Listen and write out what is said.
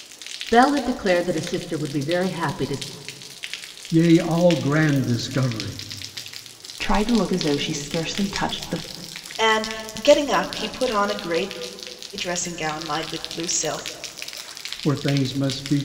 Belle had declared that his sister would be very happy to... Yea, all grand discovery. Tried to look as though she scarcely touched the... And, getting up, he put on a great dressing gown lined with blue silk. For things must be